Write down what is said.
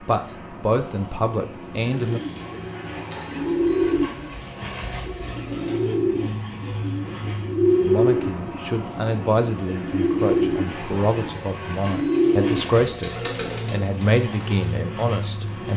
but both in public and in the monarchy should unadvisedly encroach on the prerogative of the monarch, had disgraced it, and had made it again an honest and